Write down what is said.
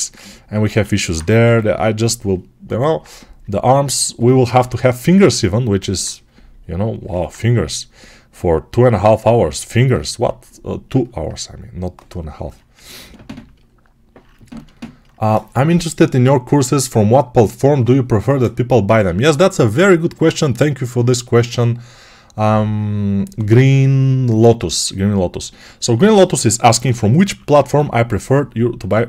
and we have issues there. I just will, you know, the arms, we will have to have fingers even, which is, you know, wow, fingers for 2.5 hours. Fingers, what? 2 hours, I mean, not 2.5. I'm interested in your courses. From what platform do you prefer that people buy them? Yes, that's a very good question. Thank you for this question. Green Lotus. So Green Lotus is asking from which platform I prefer you to buy